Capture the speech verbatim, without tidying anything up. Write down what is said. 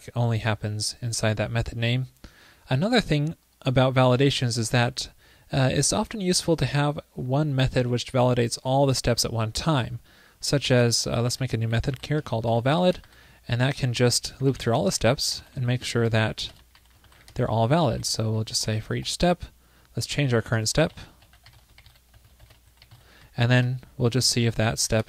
only happens inside that method name. Another thing about validations is that uh, it's often useful to have one method which validates all the steps at one time, such as, uh, let's make a new method here called allValid, and that can just loop through all the steps and make sure that they're all valid. So we'll just say for each step, let's change our current step, and then we'll just see if that step